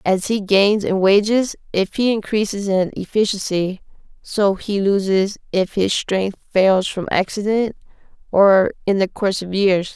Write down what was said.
As he gains in wages, if he increases in efficiency, so he loses if his strength fails from accident or in the course of years.